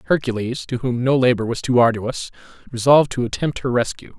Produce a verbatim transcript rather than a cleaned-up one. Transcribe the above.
Hercules, to whom no labor was too arduous, resolved to attempt her rescue.